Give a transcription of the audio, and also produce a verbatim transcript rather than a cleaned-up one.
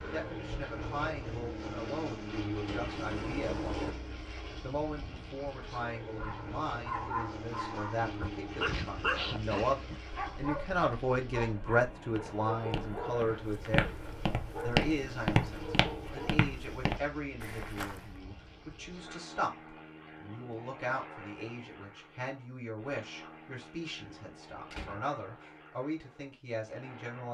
The definition of a triangle alone gives you a just idea of one. The moment you form a triangle in your mind is this or that particular triangle you know of, and you cannot avoid giving breadth to its lines and color to its area. There is, I am sensible, an age at which every individual of you would choose to stop, and you will look out for the age at which, had you your wish, your species had stopped. For another, are we to think he has any general